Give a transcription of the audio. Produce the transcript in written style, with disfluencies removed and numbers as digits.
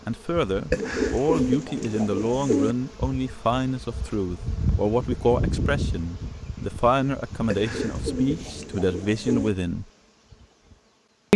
And further, all beauty is in the long run only fineness of truth, or what we call expression, the finer accommodation of speech to that vision within.